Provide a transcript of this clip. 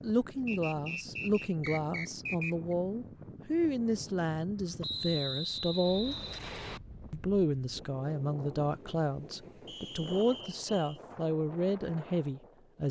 Looking glass on the wall, who in this land is the fairest of all? Blue in the sky among the dark clouds, but toward the south they were red and heavy,